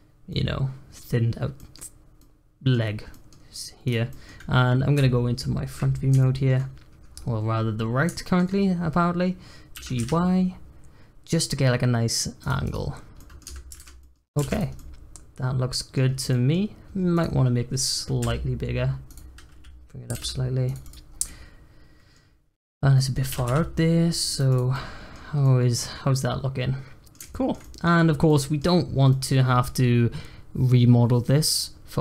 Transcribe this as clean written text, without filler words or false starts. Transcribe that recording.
you know, thinned out leg here. And I'm gonna go into my front view mode here, or rather the right currently, apparently, GY, just to get like a nice angle. Okay, that looks good to me. Might want to make this slightly bigger, bring it up slightly. And it's a bit far out there, so how's that looking? Cool. And of course we don't want to have to remodel this